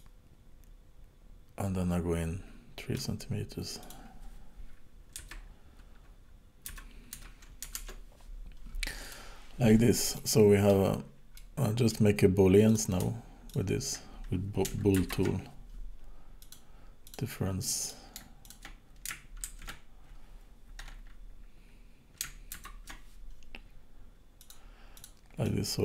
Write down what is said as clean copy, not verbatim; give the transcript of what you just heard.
And then I go in 3 centimeters. Like this. So we have I'll just make a booleans now with this, with bool tool. Difference. Like this. So